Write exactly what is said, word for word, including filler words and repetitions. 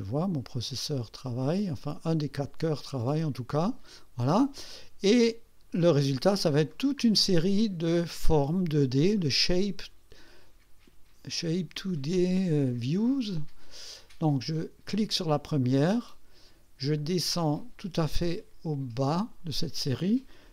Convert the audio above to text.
Je vois, mon processeur travaille, enfin un des quatre cœurs travaille en tout cas, voilà. Et le résultat, ça va être toute une série de formes deux D, de shape, shape deux D euh, views. Donc je clique sur la première, je descends tout à fait au bas de cette série,